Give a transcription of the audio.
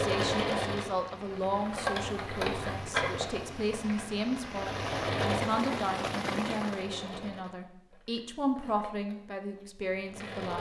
Session is the result of a long social process which takes place in the same spot and is handed down from one generation to another, each one profiting by the experience of the last.